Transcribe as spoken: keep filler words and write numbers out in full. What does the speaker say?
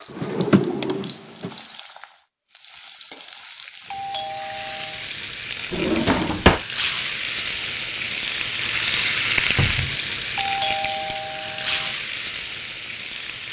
(no speech)